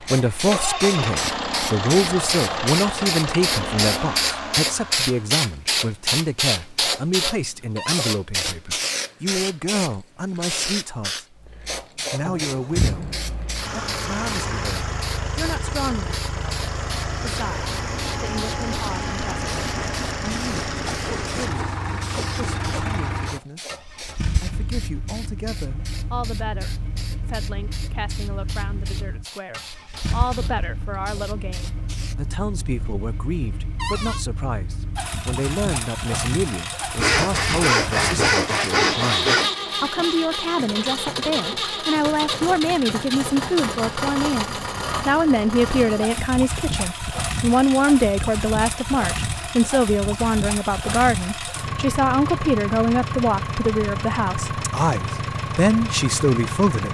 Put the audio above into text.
When the frost skinned him, the rolls of silk were not even taken from their box, except to be examined with tender care and replaced in the enveloping paper. You were a girl and my sweetheart. Now you're a widow. What plans we made? You're not strong enough. Besides, the Englishman paused and forgiveness. I forgive you altogether. All the better, said Link, casting a look round the deserted square. All the better for our little game. The townspeople were grieved, but not surprised, when they learned that Miss Amelia was fast following her sister into a decline. I'll come to your cabin and dress up there, and I will ask your mammy to give me some food for a poor man. Now and then he appeared at Aunt Connie's kitchen, and one warm day toward the last of March, when Sylvia was wandering about the garden, she saw Uncle Peter going up the walk to the rear of the house. Aye. Then she slowly folded it